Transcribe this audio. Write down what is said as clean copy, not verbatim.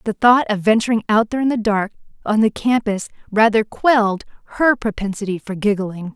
The thought of venturing out there in the dark on the campus rather quelled her propensity for giggling.